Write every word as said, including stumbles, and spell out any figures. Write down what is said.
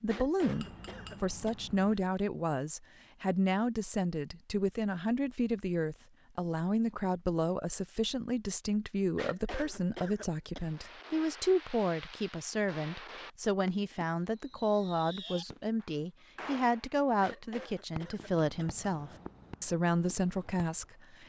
The balloon, for such no doubt it was, had now descended to within a hundred feet of the earth, allowing the crowd below a sufficiently distinct view of the person of its occupant. He was too poor to keep a servant, so when he found that the coal hod was empty, he had to go out to the kitchen to fill it himself. Around the central cask,